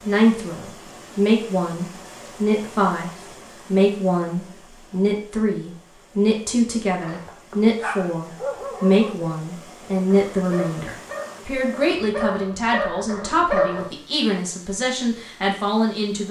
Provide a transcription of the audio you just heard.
Ninth row, make 1, knit 5, make 1, knit 3, knit 2 together, knit 4, make 1, and knit the remainder. Appeared greatly coveting tadpoles and top-heavy with the eagerness of possession, had fallen into the